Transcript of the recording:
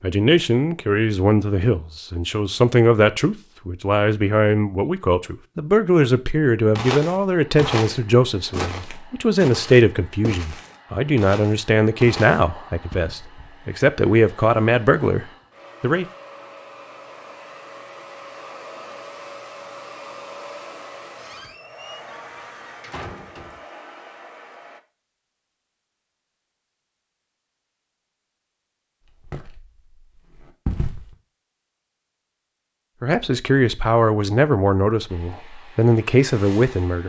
Imagination carries one to the hills, and shows something of that truth which lies behind what we call truth." The burglars appear to have given all their attention to Sir Joseph's will, which was in a state of confusion. "I do not understand the case now," I confessed, "except that we have caught a mad burglar." The Wraith Perhaps his curious power was never more noticeable than in the case of the Withan murder.